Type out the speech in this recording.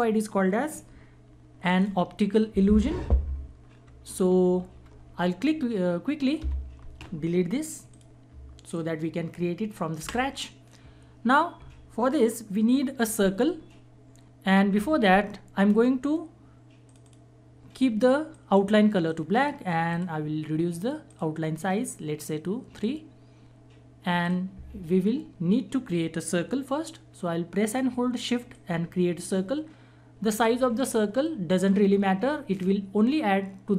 It is called as an optical illusion. So I'll click quickly delete this so that we can create it from the scratch. Now for this we need a circle, and before that I'm going to keep the outline color to black, and I will reduce the outline size, let's say to 3, and we will need to create a circle first. So I'll press and hold shift and create a circle. The size of the circle doesn't really matter, it will only add to